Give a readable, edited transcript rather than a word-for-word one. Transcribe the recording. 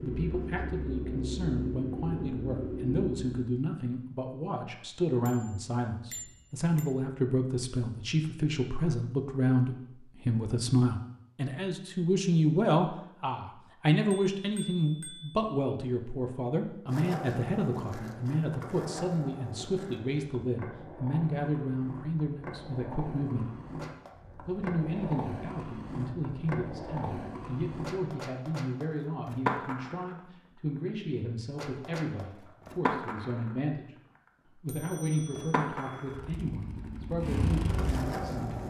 The people actively concerned went quietly to work, and those who could do nothing but watch stood around in silence. The sound of the laughter broke the spell. The chief official present looked round him with a smile. "And as to wishing you well, I never wished anything but well to your poor father." A man at the head of the coffin, a man at the foot, suddenly and swiftly raised the lid. The men gathered round, craned their necks with a quick movement. Nobody knew anything about him until he came to this town, and yet before he had been here very long, he had contrived to ingratiate himself with everybody, forced to his own advantage. Without waiting for further talk with anyone, Spargo moved to the outside.